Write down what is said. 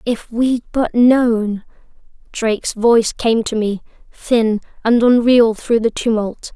If we'd but known. Drake's voice came to me, thin and unreal through the tumult.